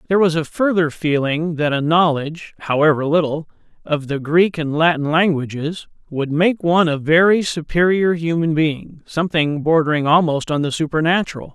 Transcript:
There was a further feeling that a knowledge, however little, of the Greek and Latin languages would make one a very superior human being, something bordering almost on the supernatural.